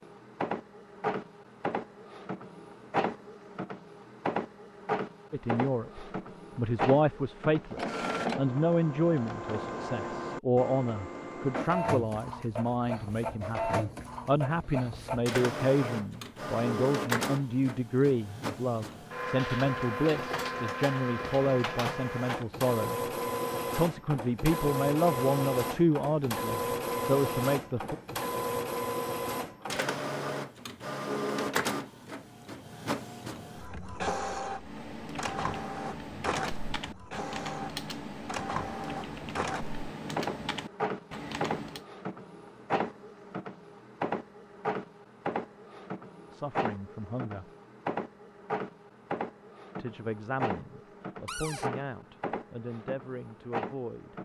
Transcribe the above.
In Europe, but his wife was faithless, and no enjoyment or success or honour could tranquillize his mind and make him happy. Unhappiness may be occasioned by indulging an undue degree of love. Sentimental bliss is generally followed by sentimental sorrow. Consequently, people may love one another too ardently, so as to make the suffering from hunger. Of examining, of pointing out, and endeavouring to avoid